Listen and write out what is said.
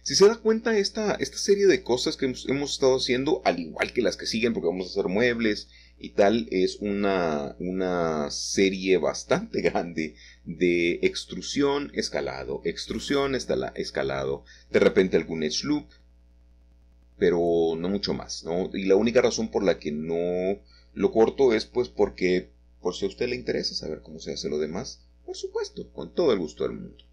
Si se da cuenta, esta serie de cosas que hemos estado haciendo, al igual que las que siguen, porque vamos a hacer muebles y tal, es una serie bastante grande de extrusión, escalado, escalado, de repente algún edge loop, pero no mucho más, ¿no? Y la única razón por la que no lo corto es pues porque, por si a usted le interesa saber cómo se hace lo demás, por supuesto, con todo el gusto del mundo.